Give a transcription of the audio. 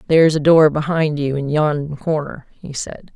"There's a door behind you in yon corner," he said.